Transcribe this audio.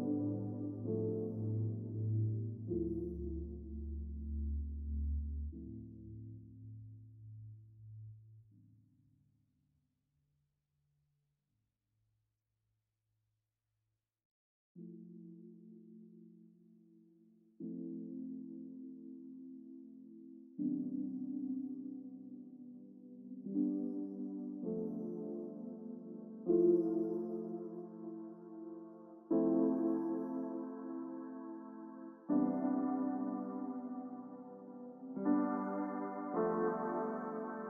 (no speech)